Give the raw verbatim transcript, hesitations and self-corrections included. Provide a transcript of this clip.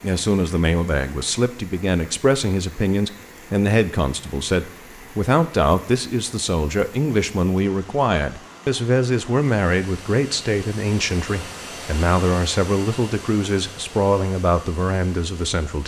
As soon as the mailbag was slipped, he began expressing his opinions, and the head constable said, "Without doubt, this is the soldier Englishman we required." The Vezes were married with great state and ancientry, and now there are several little De Cruzes sprawling about the verandas of the central